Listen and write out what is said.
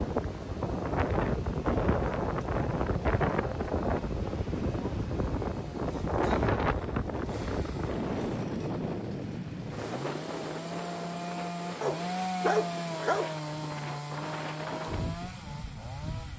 (no speech)